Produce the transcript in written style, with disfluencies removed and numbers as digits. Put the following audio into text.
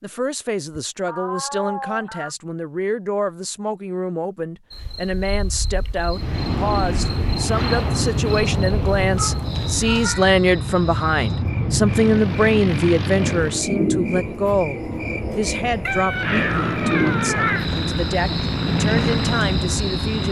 The first phase of the struggle was still in contest when the rear door of the smoking room opened and a man stepped out, paused, summed up the situation in a glance, seized Lanyard from behind. Something in the brain of the adventurer seemed to let go. His head dropped weakly to one side. To the deck, he turned in time to see the fugitive